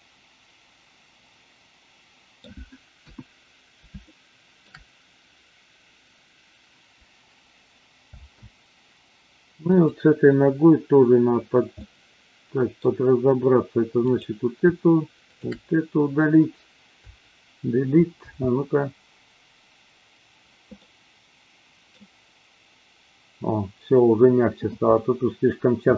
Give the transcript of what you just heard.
Ну и вот с этой ногой тоже надо разобраться. Это значит вот эту удалить. Delete. А ну-ка. О, все, уже мягче стало. Тут слишком часто